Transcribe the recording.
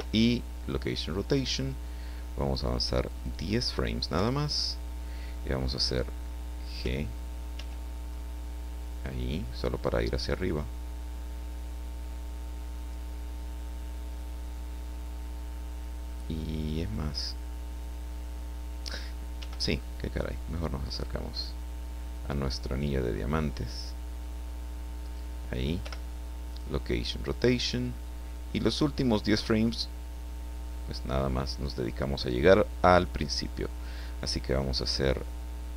y Location Rotation. Vamos a avanzar 10 frames nada más y vamos a hacer G ahí, solo para ir hacia arriba. Y es más, sí, qué caray, mejor nos acercamos a nuestro anillo de diamantes. Ahí, Location Rotation, y los últimos 10 frames pues nada más nos dedicamos a llegar al principio. Así que vamos a hacer